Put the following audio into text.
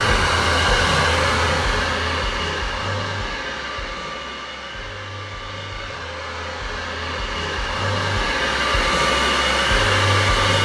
(no speech)